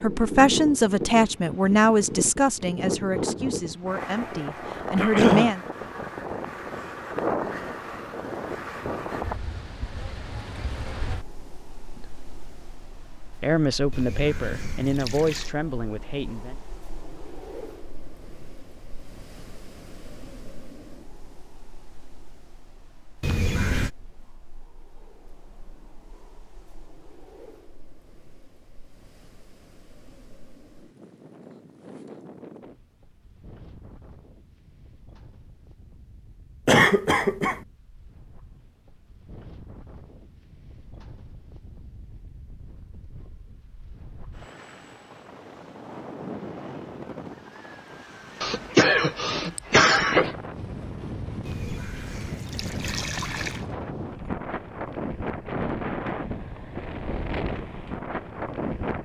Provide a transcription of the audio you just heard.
Her professions of attachment were now as disgusting as her excuses were empty, and her demand... Aramis opened the paper, and in a voice trembling with hate and vengeance...